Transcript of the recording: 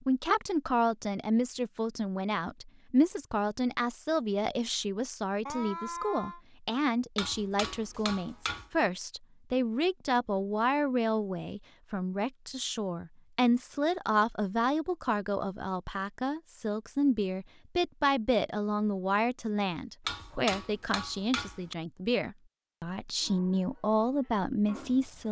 When Captain Carlton and Mr. Fulton went out, Mrs. Carlton asked Sylvia if she was sorry to leave the school, and if she liked her schoolmates. First, they rigged up a wire railway from wreck to shore, and slid off a valuable cargo of alpaca, silks, and beer bit by bit along the wire to land, where they conscientiously drank the beer. But she knew all about Missy